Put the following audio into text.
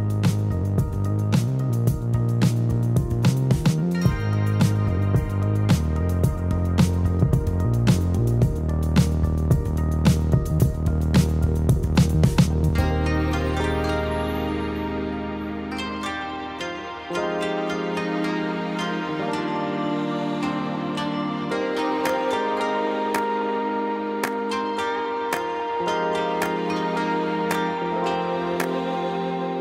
(no speech)